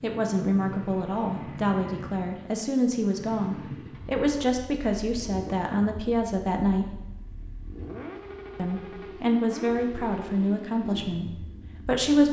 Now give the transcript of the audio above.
"It wasn't remarkable at all," Dolly declared, as soon as he was gone. "It was just because you said that on the piazza that night," and was very proud of her new accomplishment. But she was